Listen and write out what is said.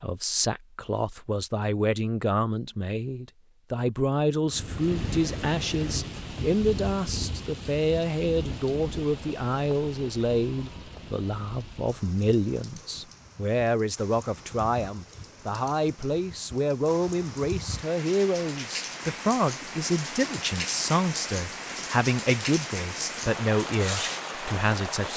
Of sackcloth was thy wedding garment made, Thy bridal's fruit is ashes, in the dust The fair-haired daughter of the isles is laid, The love of millions. Where is the rock of triumph, the high place Where Rome embraced her heroes? The frog is a diligent songster, having a good voice but no ear, to hazard such